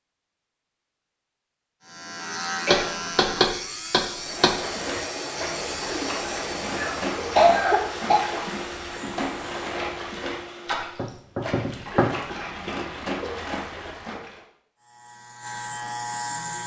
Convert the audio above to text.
(no speech)